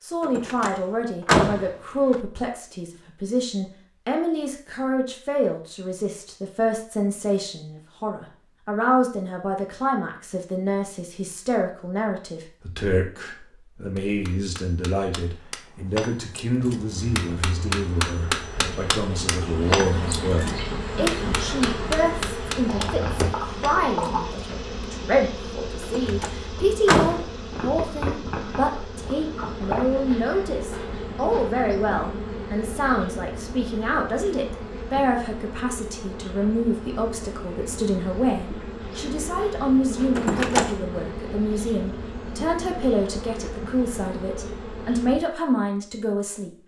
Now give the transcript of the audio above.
Sorely tried already by the cruel perplexities of her position, Emily's courage failed to resist the first sensation of horror, aroused in her by the climax of the nurse's hysterical narrative. The Turk, amazed and delighted, endeavoured to kindle the zeal of his deliverer by promises of reward as well. She burst into fits of crying that are dreadful to see. Pity her, poor thing, but take no notice. All very well, and sounds like speaking out, doesn't it? Bare of her capacity to remove the obstacle that stood in her way, she decided on resuming her regular work at the museum, turned her pillow to get at the cool side of it, and made up her mind to go asleep.